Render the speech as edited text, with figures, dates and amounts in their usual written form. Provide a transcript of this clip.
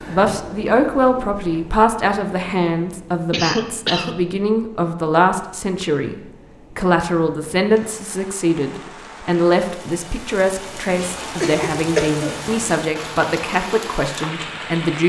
But the Oakwell property passed out of the hands of the Batts at the beginning of the last century. Collateral descendants succeeded and left this picturesque trace of there having been any subject but the Catholic question and the